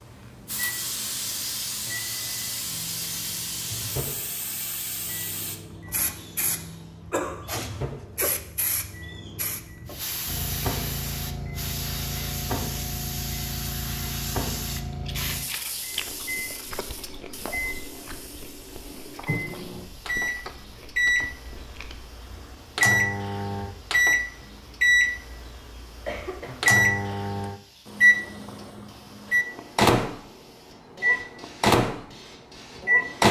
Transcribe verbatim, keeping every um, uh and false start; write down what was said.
(no speech)